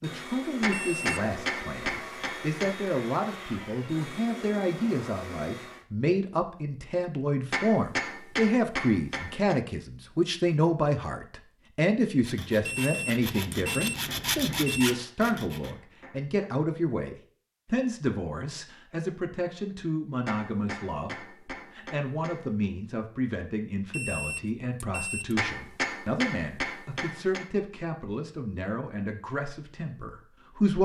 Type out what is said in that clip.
The trouble with this last plan is that there are a lot of people who have their ideas on life made up in tabloid form. They have creeds and catechisms, which they know by heart. And if you suggest to them anything different, they'll give you a startled look and get out of your way. Hence divorce as a protection to monogamous love and one of the means of preventing infidelity and prostitution. Another man, a conservative capitalist of narrow and aggressive temper, whose